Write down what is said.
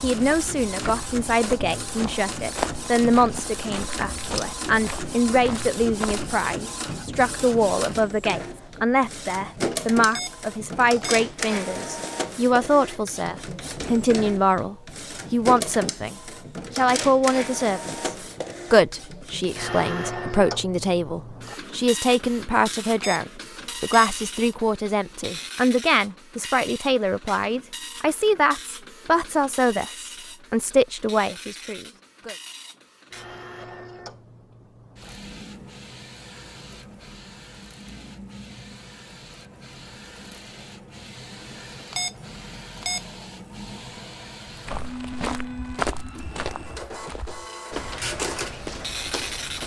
He had no sooner got inside the gate and shut it than the monster came after it and, enraged at losing his prize, struck the wall above the gate and left there the mark of his 5 great fingers. "You are thoughtful, sir," continued Moral. "You want something. Shall I call one of the servants?" "Good," she exclaimed, approaching the table. "She has taken part of her dram. The glass is 3/4 empty." And again the sprightly tailor replied, "I see that, but I'll sew this," and stitched away at his trews. Good.